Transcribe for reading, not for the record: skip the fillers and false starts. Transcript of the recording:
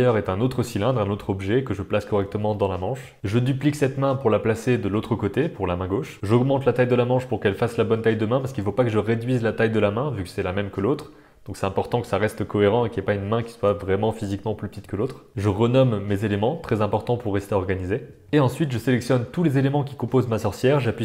est un autre cylindre, un autre objet que je place correctement dans la manche. Je duplique cette main pour la placer de l'autre côté, pour la main gauche. J'augmente la taille de la manche pour qu'elle fasse la bonne taille de main parce qu'il ne faut pas que je réduise la taille de la main vu que c'est la même que l'autre. Donc c'est important que ça reste cohérent et qu'il n'y ait pas une main qui soit vraiment physiquement plus petite que l'autre. Je renomme mes éléments, très important pour rester organisé. Et ensuite je sélectionne tous les éléments qui composent ma sorcière, j'appuie